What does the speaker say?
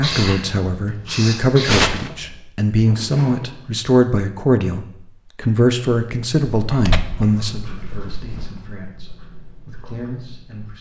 Afterwards, however, she recovered her speech, and being somewhat restored by a cordial, conversed for a considerable time on the subject of her estates in France, with clearness and